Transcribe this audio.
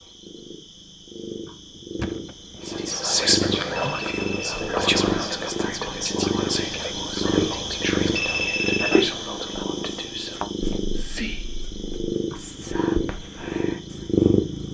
See.